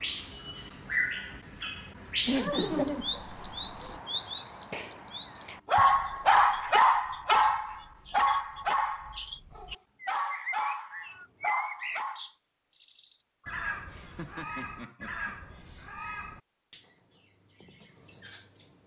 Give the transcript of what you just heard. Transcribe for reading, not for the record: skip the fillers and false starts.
(no speech)